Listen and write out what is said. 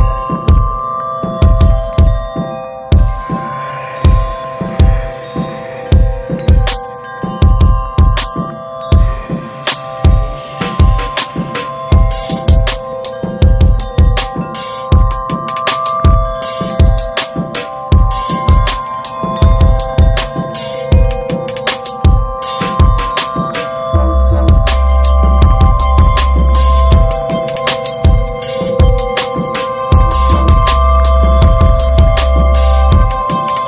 (no speech)